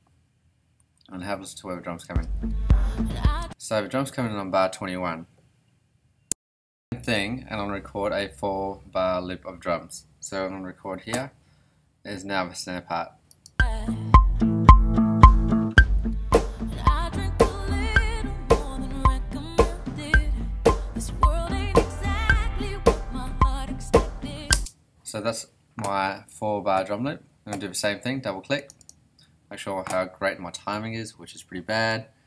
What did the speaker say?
And have a listen to where the drums come in. So the drums come in on bar 21. Same thing, and I'm going to record a 4-bar loop of drums. So I'm going to record here. Is now the snare part. So that's my 4-bar drum loop. I'm going to do the same thing, double click. Make sure how great my timing is, which is pretty bad.